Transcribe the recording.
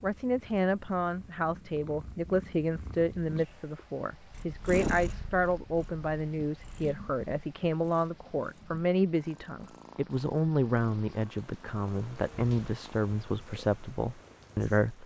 Resting his hand upon the house table, Nicholas Higgins stood in the midst of the floor, his great eyes startled open by the news he had heard as he came along the court from many busy tongues. It was only round the edge of the common that any disturbance was perceptible. Earth